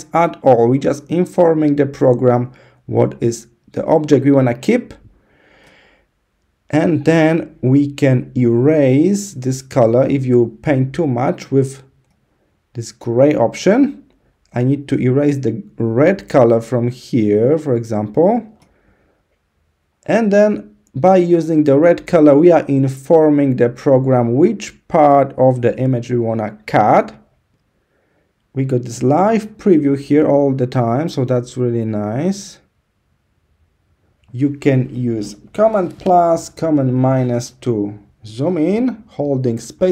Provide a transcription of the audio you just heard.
at all. We're just informing the program what is the object we want to keep. And then we can erase this color if you paint too much with this gray option. I need to erase the red color from here, for example. And then by using the red color, we are informing the program which part of the image we want to cut. We got this live preview here all the time, so that's really nice. You can use Command+, Command- to zoom in, holding space